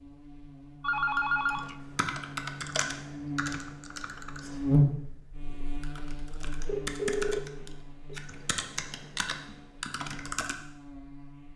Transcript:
(no speech)